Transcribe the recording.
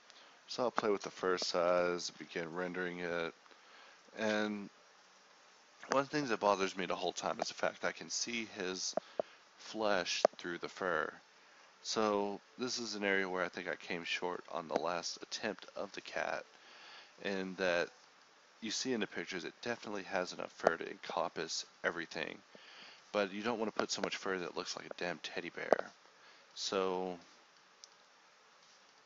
So I'll play with the first size, begin rendering it, and one of the things that bothers me the whole time is the fact I can see his flesh through the fur. So this is an area where I think I came short on the last attempt of the cat, in that you see in the pictures it definitely has enough fur to encompass everything, but you don't want to put so much fur that it looks like a damn teddy bear. So